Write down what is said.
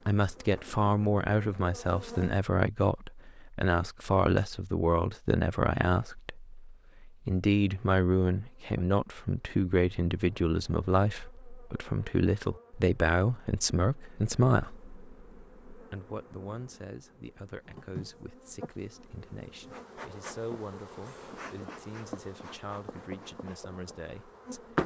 I must get far more out of myself than ever I got, and ask far less of the world than ever I asked. Indeed, my ruin came not from too great individualism of life, but from too little. They bow and smirk and smile, and what the one says the other echoes with sickliest intonation. It is so wonderful that it seems as if a child could reach it in a summer's day.